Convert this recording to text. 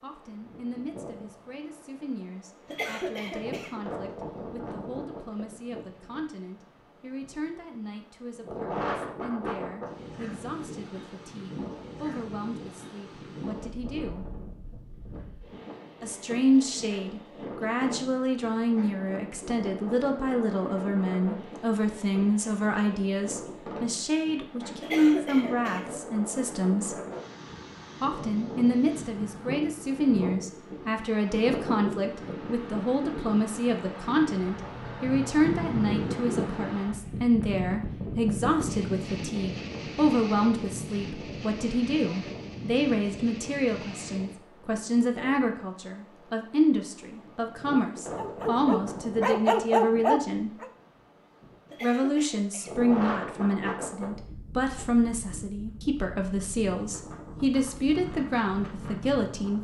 Often, in the midst of his greatest souvenirs, after a day of conflict with the whole diplomacy of the continent, he returned that night to his apartments, and there, exhausted with fatigue, overwhelmed with sleep, what did he do? A strange shade, gradually drawing nearer, extended little by little over men, over things, over ideas, a shade which came from wraths and systems. Often, in the midst of his greatest souvenirs, after a day of conflict with the whole diplomacy of the continent, he returned that night to his apartments, and there, exhausted with fatigue, overwhelmed with sleep, what did he do? They raised material questions, questions of agriculture, of industry, of commerce, almost to the dignity of a religion. Revolutions spring not from an accident, but from necessity, keeper of the seals. He disputed the ground with the guillotine